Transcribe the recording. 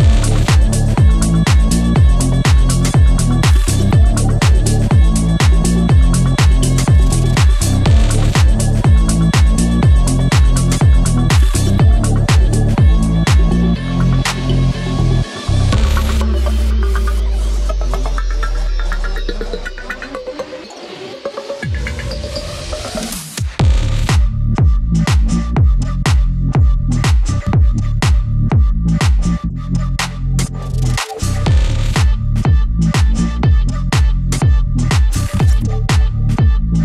(no speech)